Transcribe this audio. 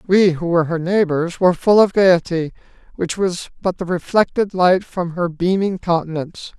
We, who were her neighbors, were full of gaiety, which was but the reflected light from her beaming countenance.